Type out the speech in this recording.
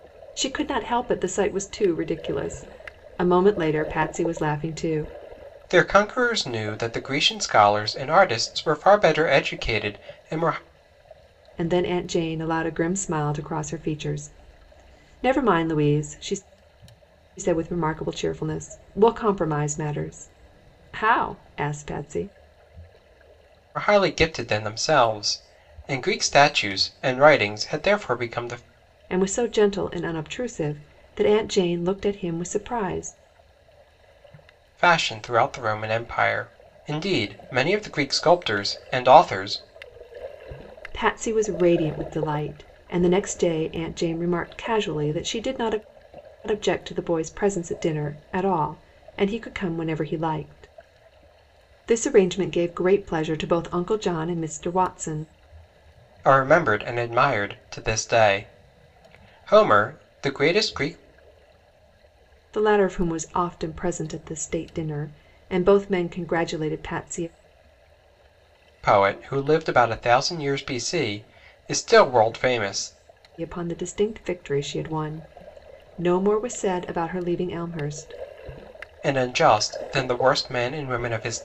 She could not help it, the sight was too ridiculous. A moment later Patsy was laughing too. Their conquerors knew that the Grecian scholars and artists were far better educated and more... And then Aunt Jane allowed a grim smile to cross her features. "Never mind, Louise," she said with remarkable cheerfulness. "We'll compromise matters." "How?" asked Patsy. "More highly gifted than themselves, and Greek statues and writings had therefore become the..." and was so gentle and unobtrusive that Aunt Jane looked at him with surprise. "Fashion throughout the Roman Empire. Indeed, many of the Greek sculptors and authors..." Patsy was radiant with delight, and the next day Aunt Jane remarked casually that she did not object to the boy's presence at dinner at all, and he could come whenever he liked. This arrangement gave great pleasure to both Uncle John and Mr. Watson, are remembered and admired to this day. Homer, the greatest Greek, the latter of whom was often present at the state dinner, and both men congratulated Patsy, poet who lived about 1,000 years B.C., is still world famous, upon the distinct victory she had won. No more was said about her leaving Elmhurst, and unjust than the worst men and women of his